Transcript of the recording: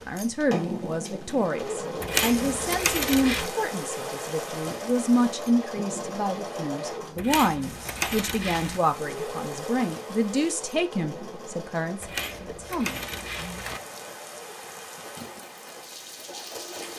Clarence Hervey was victorious, and his sense of the importance of this victory was much increased by the fumes of the wine, which began to operate upon his brain. "The deuce take him," said Clarence, "but tell me,